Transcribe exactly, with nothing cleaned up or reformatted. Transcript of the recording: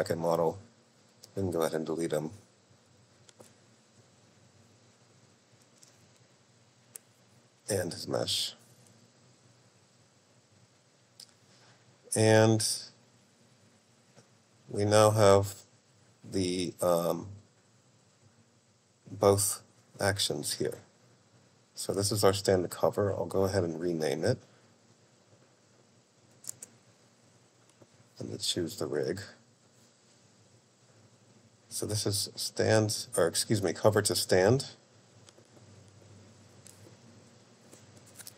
second model. We can go ahead and delete them. And his mesh. And we now have the um, both actions here. So this is our stand to cover. I'll go ahead and rename it. Let me choose the rig. So this is stand, or excuse me, cover to stand.